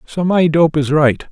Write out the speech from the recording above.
So my dope is right.